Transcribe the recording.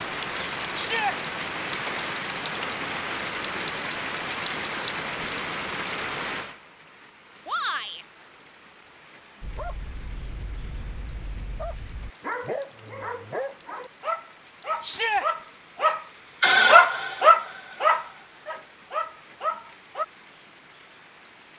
Shit! Why? Shit!